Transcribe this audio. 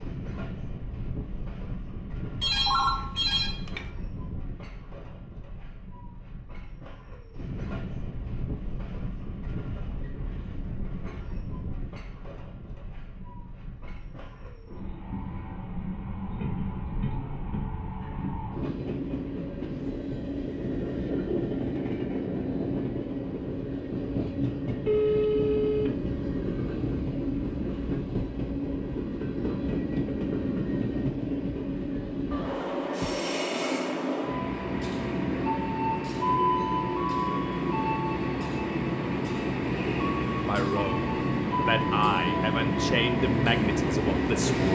My robe, that I have unchained the magnetism of this world.